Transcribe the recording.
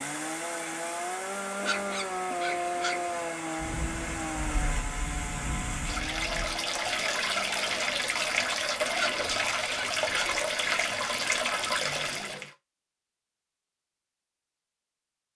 (no speech)